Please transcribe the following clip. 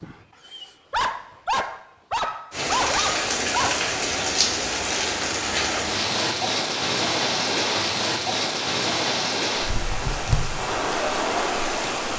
(no speech)